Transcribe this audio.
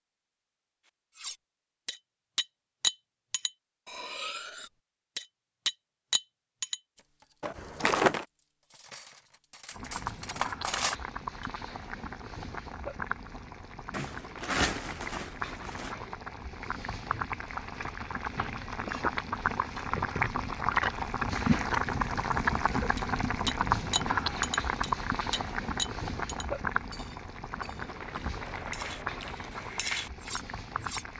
(no speech)